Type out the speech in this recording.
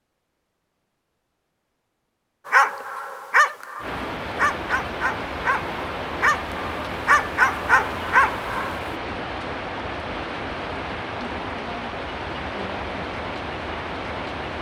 (no speech)